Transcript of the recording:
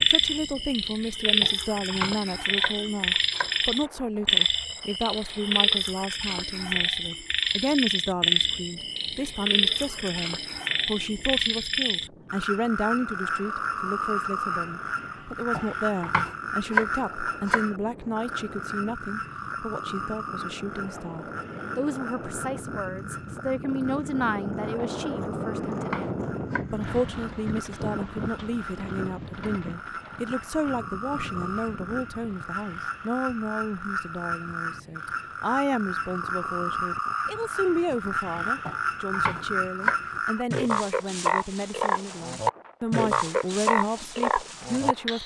Such a little thing for Mr. and Mrs. Darling and Nana to recall now, but not so little, if that was to be Michael's last night in the nursery. Again Mrs. Darling screamed, this time in distress for him, for she thought he was killed, and she ran down into the street to look for his little body. But it was not there, and she looked up, and in the black night she could see nothing but what she thought was a shooting star. Those were her precise words, so there can be no denying that it was she who first hunted Anne. But unfortunately Mrs. Darling could not leave it hanging out the window. It looked so like the washing and lowered the whole tone of the house. No, Mr. Darling always said, I am responsible for it all. It will soon be over, Father, John said cheerily, and then in rushed Wendy with the medicine in his lap. But Michael, already half asleep, knew that she was